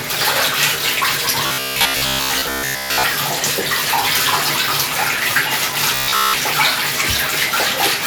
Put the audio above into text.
(no speech)